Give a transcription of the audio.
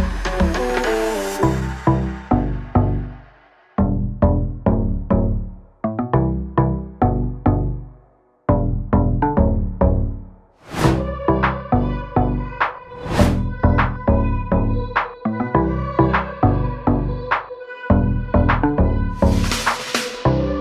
(no speech)